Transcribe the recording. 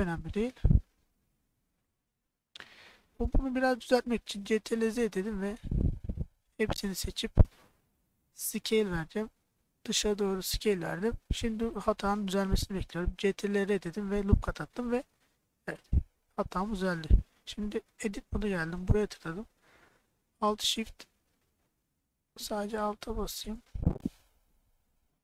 önemli değil. Bunu biraz düzeltmek için CTRL-Z dedim ve hepsini seçip scale vereceğim. Dışa doğru scale verdim. Şimdi hatanın düzelmesini bekliyorum. CTRL-R dedim ve loop cut attım ve evet, hatam düzeldi. Şimdi edit modu geldim. Buraya tıkladım. Alt shift, sadece alta basayım.